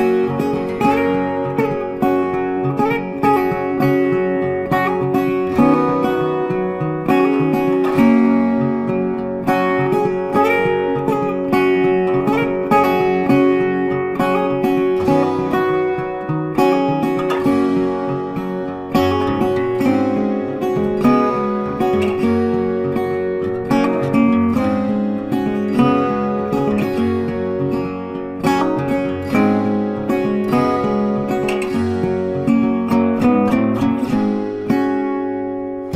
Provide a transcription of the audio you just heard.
(no speech)